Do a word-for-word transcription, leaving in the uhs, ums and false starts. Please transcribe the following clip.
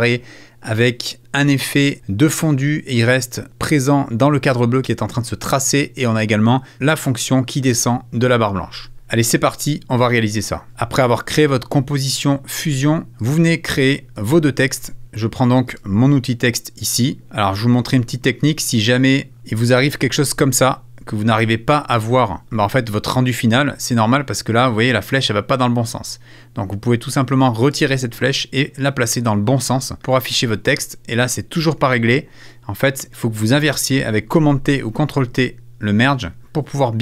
avec un effet de fondu et il reste présent dans le cadre bleu qui est en train de se tracer et on a également la fonction qui descend de la barre blanche. Allez, c'est parti, on va réaliser ça. Après avoir créé votre composition Fusion, vous venez créer vos deux textes. Je prends donc mon outil texte ici. Alors, je vous montrer une petite technique. Si jamais il vous arrive quelque chose comme ça, que vous n'arrivez pas à voir bah en fait, votre rendu final, c'est normal parce que là, vous voyez, la flèche, elle ne va pas dans le bon sens. Donc, vous pouvez tout simplement retirer cette flèche et la placer dans le bon sens pour afficher votre texte. Et là, c'est toujours pas réglé. En fait, il faut que vous inversiez avec commande T ou contrôle T le merge pour pouvoir bien